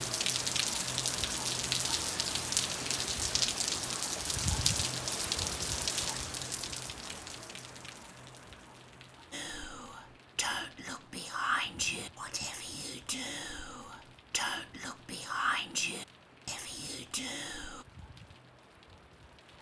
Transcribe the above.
(no speech)